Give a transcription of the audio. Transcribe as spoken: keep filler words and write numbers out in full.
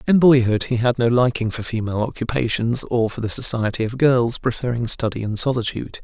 In boyhood, he had no liking for female occupations or for the society of girls, preferring study and solitude.